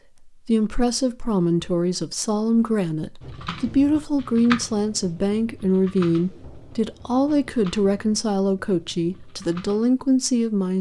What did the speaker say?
The impressive promontories of solemn granite, the beautiful green slants of bank and ravine, did all they could to reconcile Okochee to the delinquency of mind